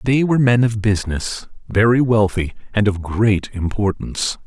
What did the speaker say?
They were men of business, very wealthy and of great importance.